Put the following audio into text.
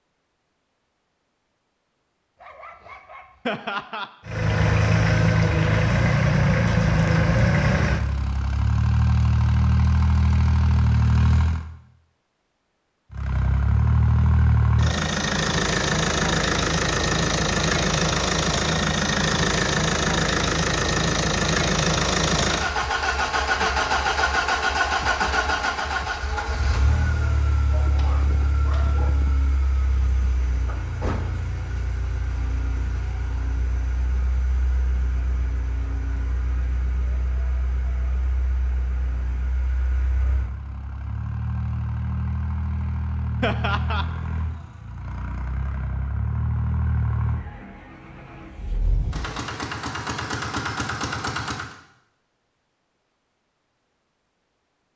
(no speech)